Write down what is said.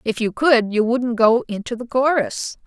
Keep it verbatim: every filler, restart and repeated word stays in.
If you could, you wouldn't go into the chorus.